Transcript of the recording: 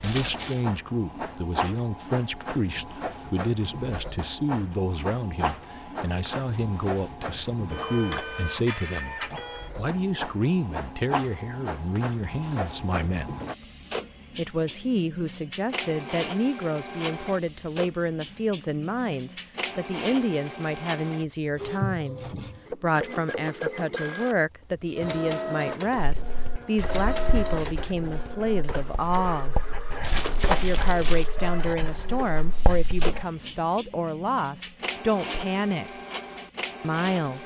In this strange group, there was a young French priest who did his best to soothe those around him, and I saw him go up to some of the crew and say to them, "Why do you scream and tear your hair and wring your hands, my men?" It was he who suggested that Negroes be imported to labor in the fields and mines, that the Indians might have an easier time. Brought from Africa to work, that the Indians might rest, these black people became the slaves of all. If your car breaks down during a storm, or if you become stalled or lost, don't panic. Miles.